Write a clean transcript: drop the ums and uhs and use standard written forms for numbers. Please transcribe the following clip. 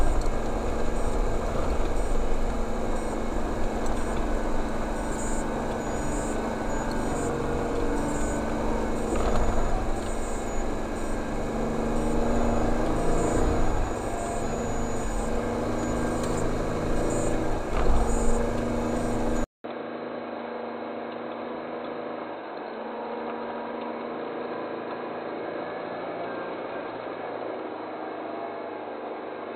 (no speech)